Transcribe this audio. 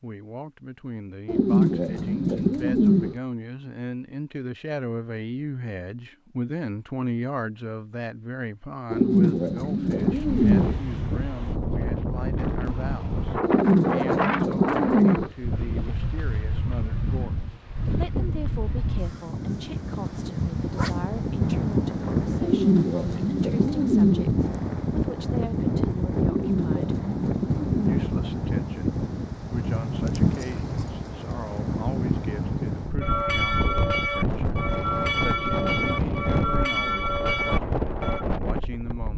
We walked between the box edgings and beds of begonias and into the shadow of a yew hedge, within 20 yards of that very pond with the goldfish at whose brim we had plighted our vows, and so we came to the mysterious Mother's Court. Let them therefore be careful and check constantly the desire of entering into conversation on the interesting subjects with which they are continually occupied. Useless attention, which on such occasions sorrow always gives to the prudent counsels of friendship, such seems to be ever and always our custom, watching the moment.